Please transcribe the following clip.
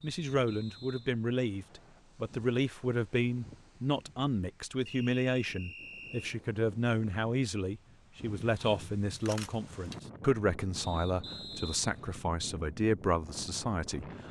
Mrs. Rowland would have been relieved, but the relief would have been not unmixed with humiliation if she could have known how easily she was let off in this long conference. Could reconcile her to the sacrifice of her dear brother's society